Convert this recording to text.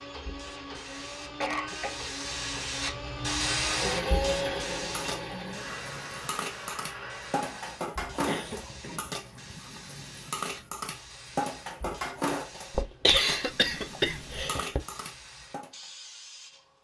(no speech)